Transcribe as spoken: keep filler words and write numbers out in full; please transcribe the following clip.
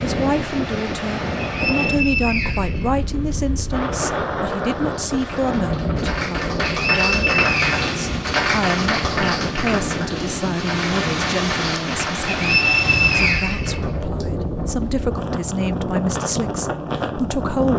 His wife and daughter had not only done quite right in this instance, but he did not see for a moment trouble with one of the girls. "I am not quite the person to decide on another gentleman's," Miss Heather, who was in advance, replied. "Some difficulties named by Mr. Slickson, who took hold